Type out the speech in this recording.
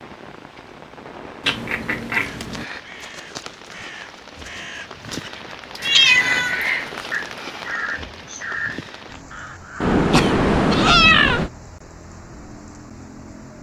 (no speech)